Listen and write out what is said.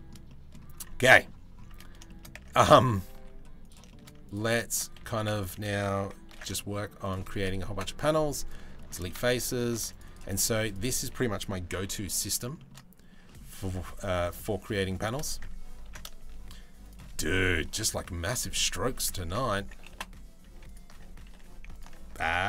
Okay. Let's kind of now just work on creating a whole bunch of panels. Delete faces. And so this is pretty much my go-to system for creating panels. Dude, just like massive strokes tonight.